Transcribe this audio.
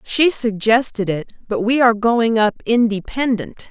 She suggested it, but we are going up independent.